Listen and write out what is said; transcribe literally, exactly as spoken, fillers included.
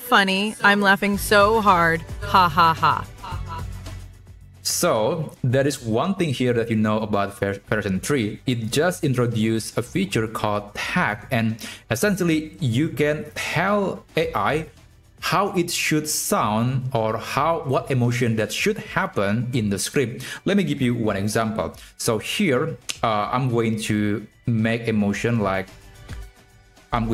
funny. I'm laughing so hard. Ha ha ha. So, there is one thing here that you know about version three. It just introduced a feature called tag, and essentially you can tell A I how it should sound or how what emotion that should happen in the script. Let me give you one example. So here, uh, I'm going to make emotion like